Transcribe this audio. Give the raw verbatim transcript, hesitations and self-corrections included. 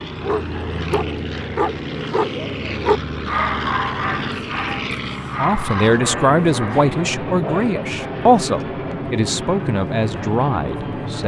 Often they are described as whitish or grayish. Also, it is spoken of as dried